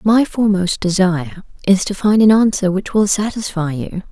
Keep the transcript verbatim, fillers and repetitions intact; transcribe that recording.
My foremost desire is to find an answer which will satisfy you.